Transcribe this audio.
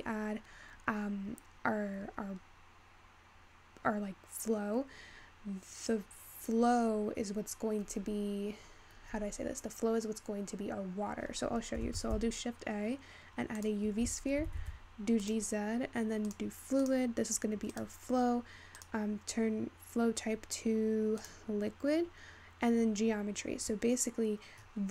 add our like flow, the flow is what's going to be, how do I say this? The flow is what's going to be our water. So I'll show you. So I'll do Shift A and add a UV sphere, do GZ, and then do fluid. This is going to be our flow. Turn flow type to liquid, and then geometry. So basically